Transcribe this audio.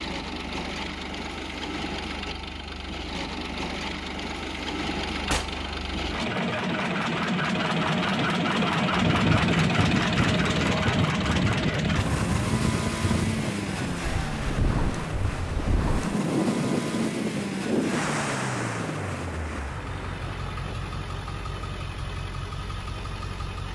(no speech)